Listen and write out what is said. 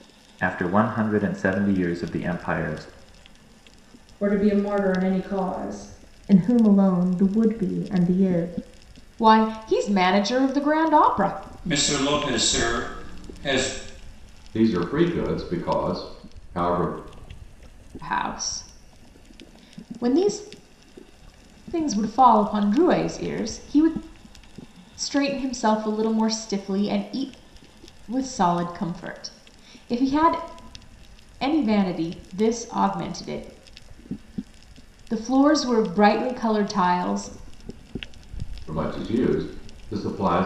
after 170 years of the empires, or to be a martyr in any cause, in whom alone the would-be and the is. Why, he's manager of the Grand Opera. Mr. Lopez, sir, has... These are free goods because, however... House. When these things would fall upon Drouet's ears, he would straighten himself a little more stiffly and eat with solid comfort. If he had any vanity, this augmented it. The floors were of brightly colored tiles. For much is used, the supplies